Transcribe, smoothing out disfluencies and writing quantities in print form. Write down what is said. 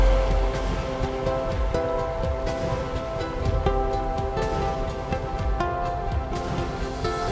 (no speech)